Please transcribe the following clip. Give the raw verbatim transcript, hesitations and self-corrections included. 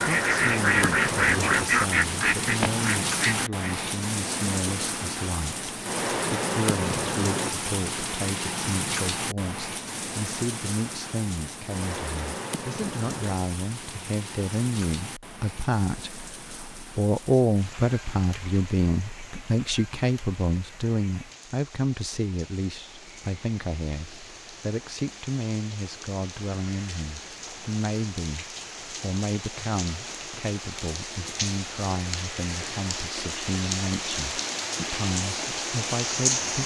and said the next thing that came to him, is it not rather to have that in you, a part, or all but a part of your being, makes you capable of doing it? I have come to see, at least I think I have, that except a man has God dwelling in him, he may be, or may become, capable of any crime within the compass of human nature. At times, if I could be